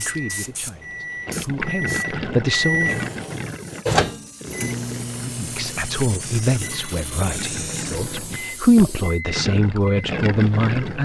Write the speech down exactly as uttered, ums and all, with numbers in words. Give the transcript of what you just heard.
intrigued with a child who held that the soul weeks at all events when writing thought, who employed the same words for the mind